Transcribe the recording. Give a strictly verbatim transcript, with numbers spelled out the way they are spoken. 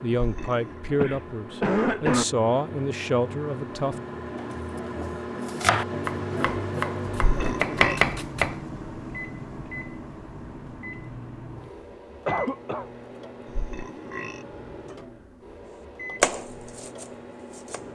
The young pike peered upwards and saw, in the shelter of a tuft,